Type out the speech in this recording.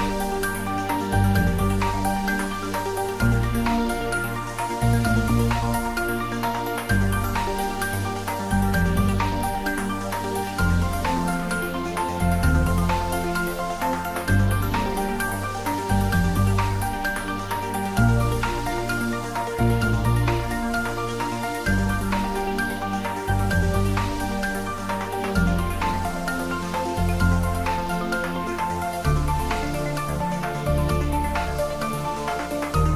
(no speech)